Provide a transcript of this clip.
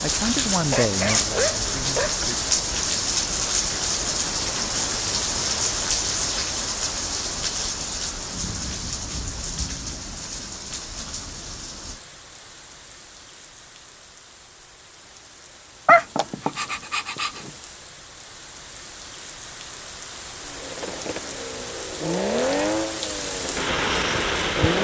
I counted one day, not